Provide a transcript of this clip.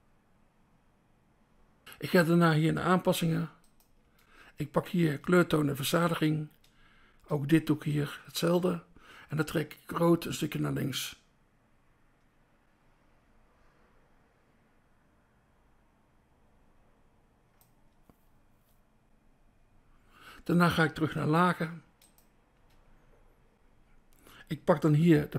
Ik ga daarna hier naar aanpassingen. Ik pak hier kleurtoon en verzadiging. Ook dit doe ik hier hetzelfde. En dan trek ik rood een stukje naar links. Daarna ga ik terug naar lagen. Ik pak dan hier de